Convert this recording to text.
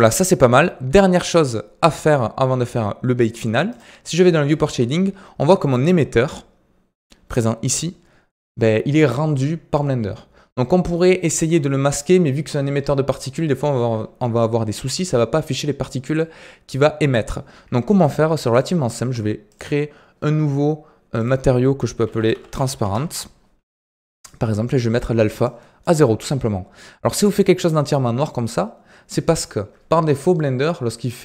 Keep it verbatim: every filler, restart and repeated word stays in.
Voilà, ça c'est pas mal. Dernière chose à faire avant de faire le bake final. Si je vais dans le viewport shading, on voit que mon émetteur, présent ici, ben, il est rendu par Blender. Donc on pourrait essayer de le masquer, mais vu que c'est un émetteur de particules, des fois on va, avoir, on va avoir des soucis, ça ne va pas afficher les particules qu'il va émettre. Donc comment faire? C'est relativement simple. Je vais créer un nouveau un matériau que je peux appeler transparente. Par exemple, je vais mettre l'alpha à zéro, tout simplement. Alors si vous faites quelque chose d'entièrement noir comme ça, c'est parce que par défaut, Blender, lorsqu'il fait